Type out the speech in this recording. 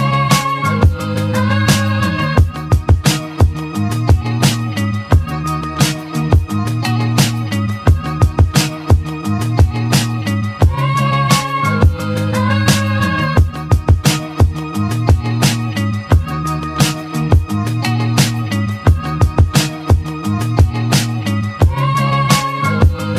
(no speech)